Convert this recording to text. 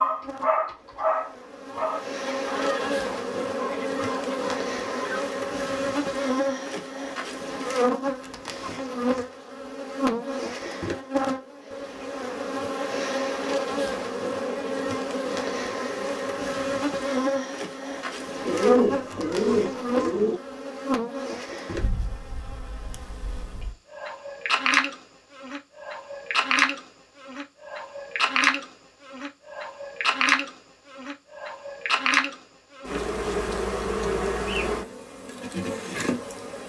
(no speech)